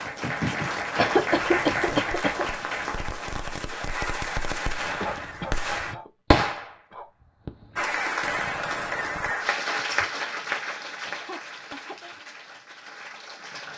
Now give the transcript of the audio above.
(no speech)